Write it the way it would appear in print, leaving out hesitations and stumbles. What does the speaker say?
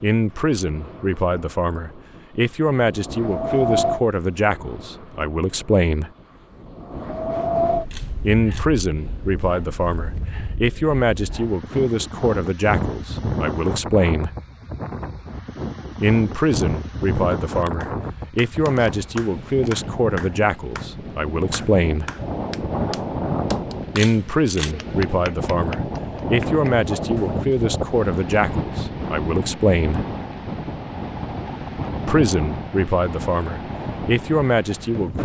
"In prison," replied the farmer. "If your majesty will clear this court of the jackals, I will explain." "In prison," replied the farmer. "If your majesty will clear this court of the jackals, I will explain." "In prison," replied the farmer. "If your majesty will clear this court of the jackals, I will explain." "In prison," replied the farmer. "If your majesty will clear this court of the jackals, I will explain." "Prison," replied the farmer. "If your majesty will